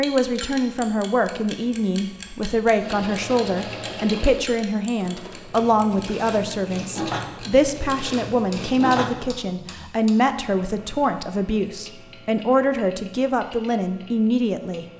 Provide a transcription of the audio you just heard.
Mary was returning from her work in the evening with a rake on her shoulder and a pitcher in her hand, along with the other servants. This passionate woman came out of the kitchen and met her with a torrent of abuse, and ordered her to give up the linen immediately.